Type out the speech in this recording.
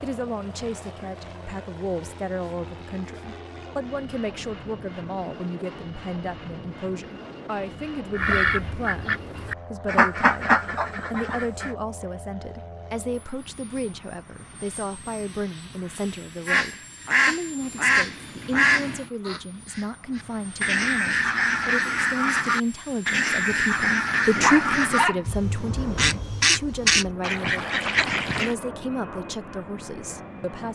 It is a long chase to catch a pack of wolves scattered all over the country, but one can make short work of them all when you get them penned up in an enclosure. I think it would be a good plan, his brother replied, and the other two also assented. As they approached the bridge, however, they saw a fire burning in the center of the road. In the United States, the influence of religion is not confined to the manners, but it extends to the intelligence of the people. The troop consisted of some 20 men, 2 gentlemen riding a village, and as they came up, they checked their horses. The